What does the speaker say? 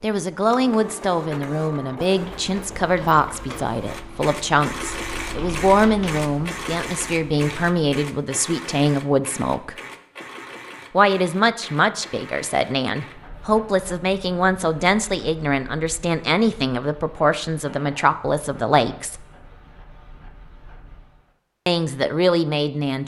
There was a glowing wood stove in the room and a big, chintz-covered box beside it, full of chunks. It was warm in the room, the atmosphere being permeated with the sweet tang of wood smoke. "Why, it is much, much bigger," said Nan, hopeless of making one so densely ignorant understand anything of the proportions of the metropolis of the lakes. Things that really made Nan